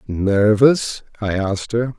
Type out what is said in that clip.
Nervous? I asked her.